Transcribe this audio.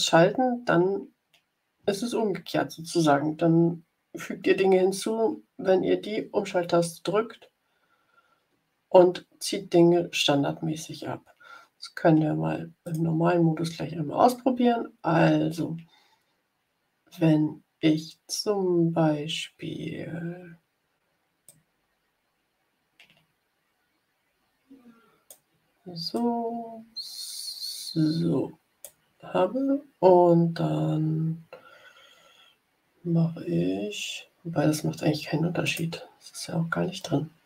schalten, dann ist es umgekehrt sozusagen. Dann fügt ihr Dinge hinzu, wenn ihr die Umschalttaste drückt und zieht Dinge standardmäßig ab. Das können wir mal im normalen Modus gleich einmal ausprobieren. Also, wenn ich zum Beispiel so habe und dann mache ich, wobei das macht eigentlich keinen Unterschied, das ist ja auch gar nicht drin.